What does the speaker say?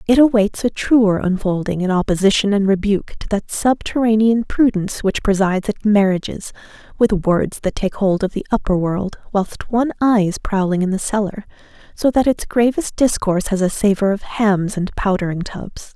It awaits a truer unfolding in opposition and rebuke to that subterranean prudence which presides at marriages, with words that take hold of the upper world, whilst one eye is prowling in the cellar, so that its gravest discourse has a savour of hams and powdering tubs.